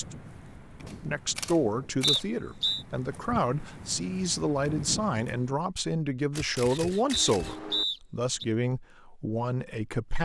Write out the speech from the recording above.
next door to the theater, and the crowd sees the lighted sign and drops in to give the show the once-over, thus giving one a capacity